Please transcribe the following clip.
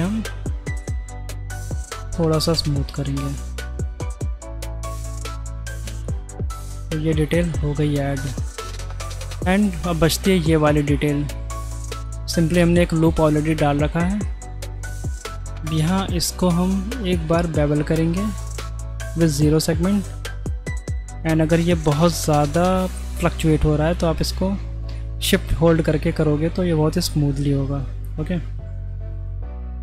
हम थोड़ा सा स्मूथ करेंगे। तो ये डिटेल हो गई ऐड। एंड अब बचती है ये वाली डिटेल। सिंपली हमने एक लूप ऑलरेडी डाल रखा है, यहाँ इसको हम एक बार बेवल करेंगे विद 0 सेगमेंट। एंड अगर ये बहुत ज़्यादा फ्लक्चुएट हो रहा है तो आप इसको शिफ्ट होल्ड करके करोगे तो ये बहुत ही स्मूथली होगा। ओके।